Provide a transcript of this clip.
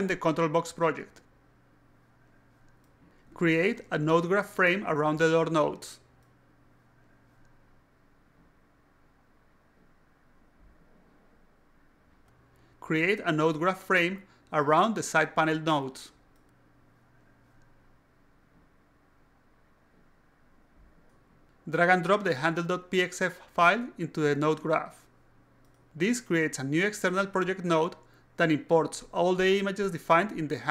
the control box project. Create a node graph frame around the door nodes. Create a node graph frame around the side panel nodes. Drag and drop the handle.pxf file into the node graph. This creates a new external project node that imports all the images defined in the